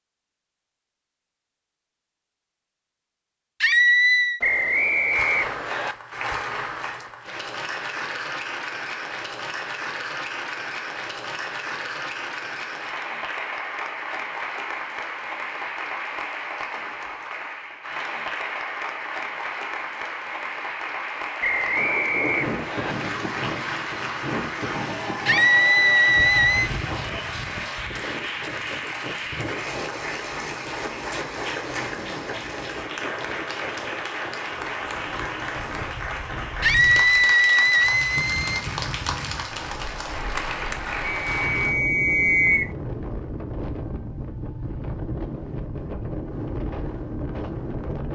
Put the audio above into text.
(no speech)